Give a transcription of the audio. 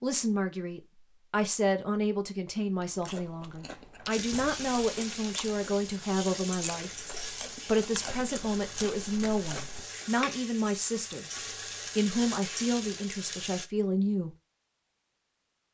"Listen, Marguerite," I said, unable to contain myself any longer. "I do not know what influence you are going to have over my life, but at this present moment there is no one, not even my sister, in whom I feel the interest which I feel in you.